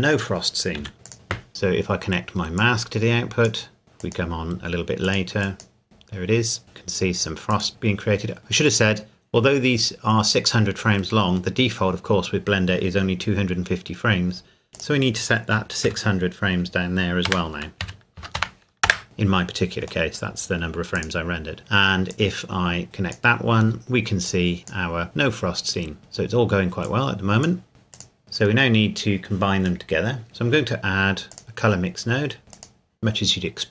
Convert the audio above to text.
no frost scene. So if I connect my mask to the output, we come on a little bit later, there it is. You can see some frost being created. I should have said, although these are 600 frames long, the default, of course, with Blender is only 250 frames. So we need to set that to 600 frames down there as well now. In my particular case, that's the number of frames I rendered. And if I connect that one, we can see our no frost scene. So it's all going quite well at the moment. So we now need to combine them together. So I'm going to add a color mix node, much as you'd expect.